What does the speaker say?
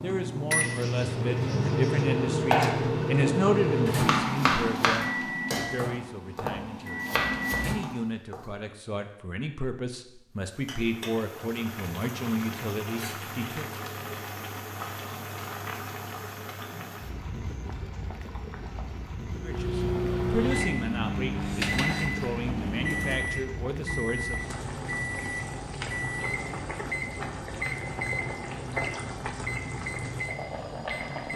There is more or less of it in different industries, and is noted in the reasoning paragraph varies over time and territory. Any unit or product sought for any purpose must be paid for according to a marginal utility determined. Producing monopoly is one controlling the manufacture or the source of